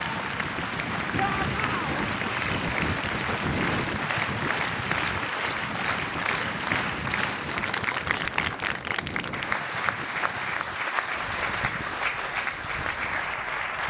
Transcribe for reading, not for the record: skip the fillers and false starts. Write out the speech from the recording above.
(no speech)